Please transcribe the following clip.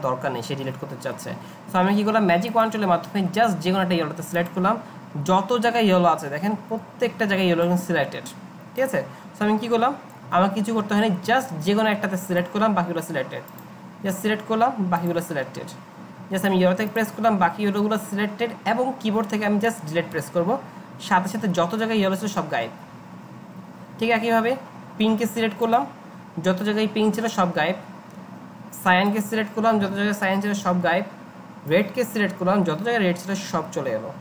দরকার নেই, সে ডিলিট করতে চাচ্ছে। সো আমি কি করলাম, ম্যাজিক ওয়ান টুলের মাধ্যমে জাস্ট যে কোনো একটা ইয়েলোতে সিলেক্ট করলাম, যত জায়গায় ইয়েলো আছে দেখেন প্রত্যেকটা জায়গায় ইয়েলো সিলেক্টেড, ঠিক আছে। সো আমি কী করলাম, আমার কিছু করতে হয়নি, জাস্ট যে কোনো একটাতে সিলেক্ট করলাম, বাকিগুলো সিলেক্টেড, জাস্ট সিলেক্ট করলাম, বাকিগুলো সিলেক্টেড, জাস্ট আমি ইয়েলো থেকে প্রেস করলাম, বাকি ইয়েলোগুলো সিলেক্টেড, এবং কিবোর্ড থেকে আমি জাস্ট ডিলিট প্রেস করবো, সাথে সাথে যত জায়গায় ইয়েলো ছিল সব গায়েব। ঠিক একইভাবে পিঙ্ককে সিলেক্ট করলাম, যত জায়গায় পিঙ্ক ছিল সব গায়েব, সায়ানকে সিলেক্ট করলাম, যত জায়গায় সায়ান ছিল সব গায়েব, রেডকে সিলেক্ট করলাম, যত জায়গায় রেড ছিল সব চলে এলো।